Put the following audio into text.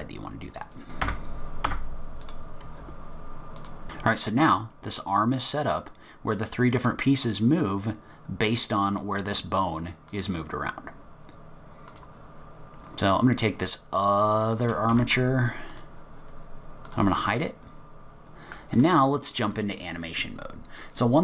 that you want to do that. Alright, so now this arm is set up where the 3 different pieces move based on where this bone is moved around. So I'm going to take this other armature, I'm going to hide it, and now let's jump into animation mode. So one